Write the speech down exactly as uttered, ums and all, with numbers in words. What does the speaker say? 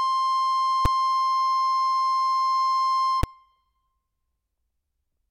(no speech)